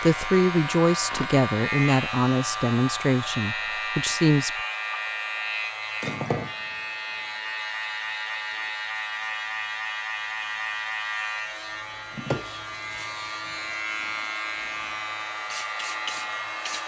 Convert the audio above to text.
The three rejoice together in that honest demonstration, which seems